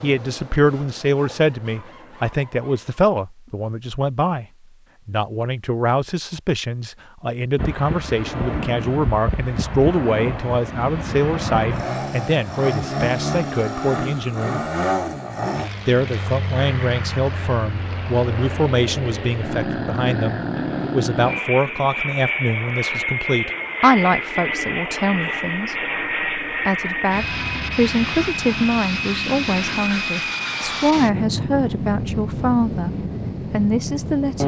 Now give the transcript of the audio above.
He had disappeared when the sailor said to me, "I think that was the fella, the one that just went by." Not wanting to arouse his suspicions, I ended the conversation with a casual remark, and then strolled away until I was out of the sailor's sight, and then hurried as fast as I could toward the engine room. There the front line ranks held firm, while the new formation was being effected behind them. It was about 4 o'clock in the afternoon when this was complete. "I like folks that will tell me things," added Bab, whose inquisitive mind was always hungry. "Squire has heard about your father, and this is the letter